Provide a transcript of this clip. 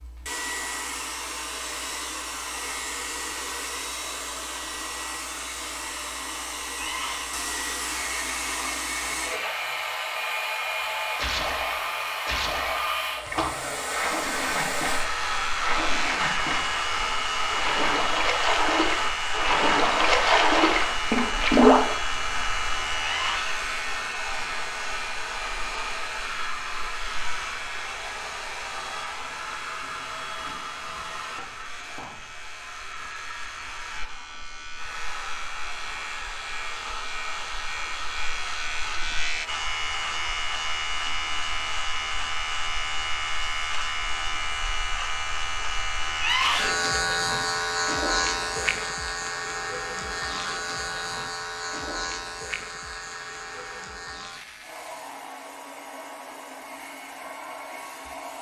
(no speech)